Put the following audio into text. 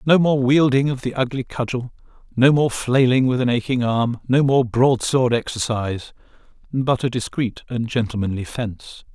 No more wielding of the ugly cudgel, no more flailing with an aching arm, no more broadsword exercise, but a discreet and gentlemanly fence.